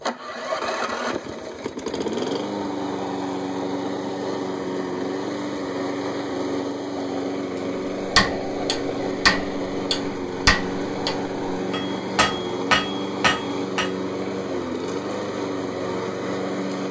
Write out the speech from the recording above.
(no speech)